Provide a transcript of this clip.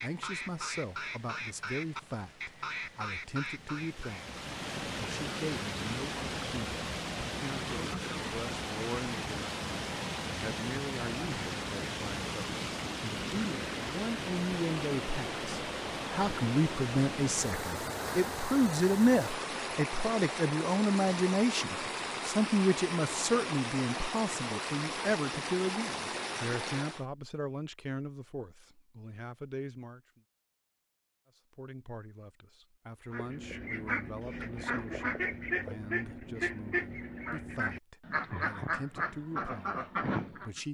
Anxious myself about this very fact, I attempted to reply, but she gave me no opportunity. As merely our usual satisfying purpose. We let one innuendo pass. How can we prevent a second? It proves it a myth, a product of your own imagination, something which it must certainly be impossible for you ever to feel again. We are camped opposite our lunch cairn of the 4th, only half a day's march from the last supporting party left us. After lunch, we were enveloped in a snowshoe, land just moving. In fact, I attempted to reply, but she